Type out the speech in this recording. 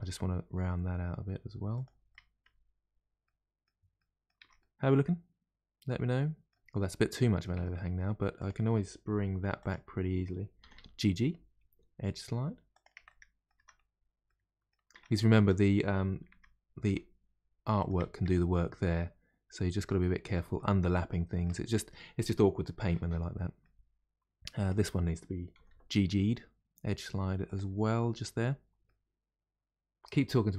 I just want to round that out a bit as well. How are we looking? Let me know. Well, that's a bit too much of an overhang now, but I can always bring that back pretty easily. GG, edge slide. Please remember the artwork can do the work there, so you just got to be a bit careful underlapping things. It's just awkward to paint when they're like that. This one needs to be GG'd, edge slide as well, just there. Keep talking to